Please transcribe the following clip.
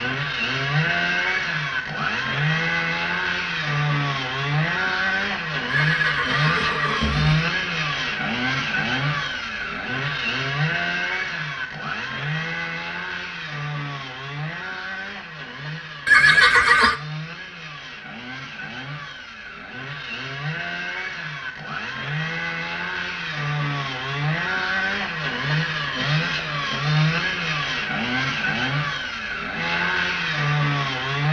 (no speech)